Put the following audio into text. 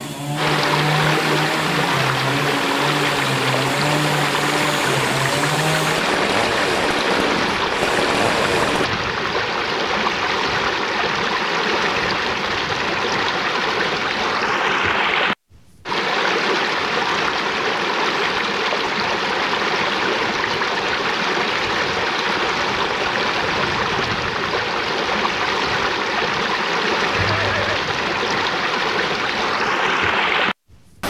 (no speech)